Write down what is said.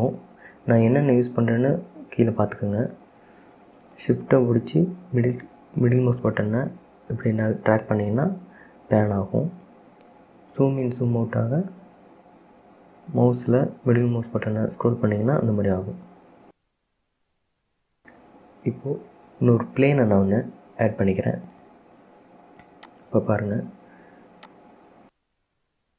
நான் என்னென்ன யூஸ் பண்ணுறேன்னு கீழே பார்த்துக்கோங்க. ஷிஃப்ட்டை பிடிச்சி மிடில் மவுஸ் பட்டனை இப்படி நான் ட்ராக் பண்ணிங்கன்னா பேன் ஆகும். Zoom in zoom அவுட்டாக மவுஸில் middle mouse பட்டனை ஸ்க்ரோல் பண்ணிங்கன்னா அந்த மாதிரி ஆகும். இப்போது இன்னொரு பிளேனை நான் ஒன்று ஆட் பண்ணிக்கிறேன். இப்போ பாருங்கள்,